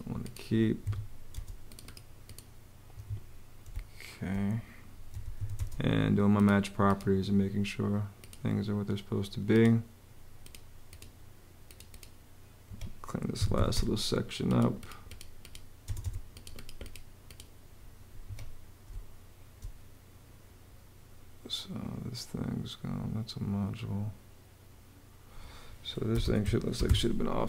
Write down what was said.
I'm going to keep. Okay. And doing my match properties and making sure things are what they're supposed to be. Clean this last little section up. So this thing's gone, that's a module. So this thing should have been off